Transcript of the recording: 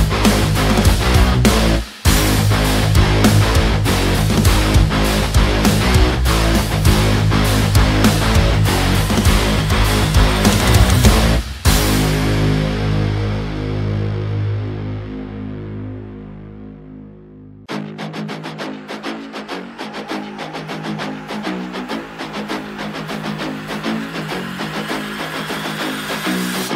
(no speech)